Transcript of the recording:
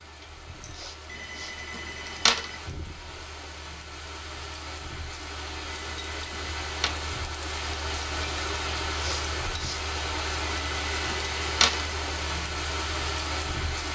(no speech)